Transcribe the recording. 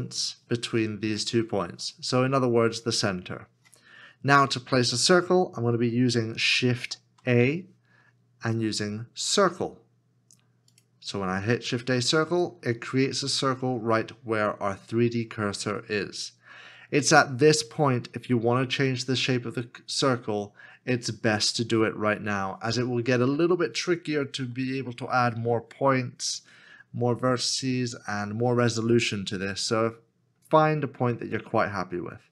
between these 2 points. So in other words, the center. Now to place a circle, I'm going to be using Shift A and using circle. So when I hit Shift A circle, it creates a circle right where our 3D cursor is. It's at this point, if you want to change the shape of the circle, it's best to do it right now, as it will get a little bit trickier to be able to add more points, more vertices, and more resolution to this. So find a point that you're quite happy with.